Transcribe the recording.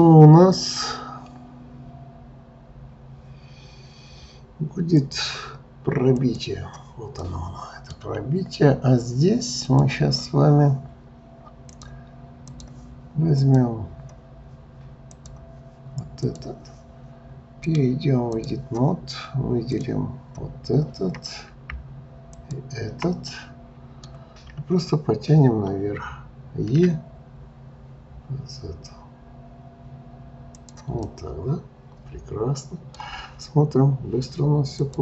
у нас будет пробитие. Вот оно, это пробитие. А здесь мы сейчас с вами возьмем вот этот, перейдем в Edit Mode, выделим вот этот и этот, и просто потянем наверх вот это. Вот так, да? Прекрасно. Смотрим, быстро у нас все получилось.